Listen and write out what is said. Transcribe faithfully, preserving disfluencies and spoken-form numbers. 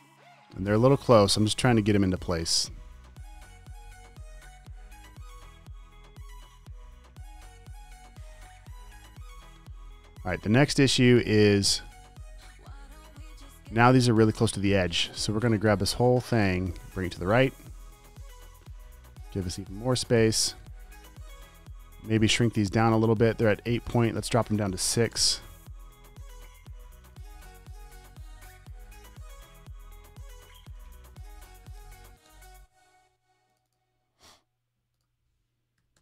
And they're a little close. I'm just trying to get them into place. All right, the next issue is now these are really close to the edge. So we're going to grab this whole thing, bring it to the right, give us even more space. Maybe shrink these down a little bit. They're at eight point. Let's drop them down to six.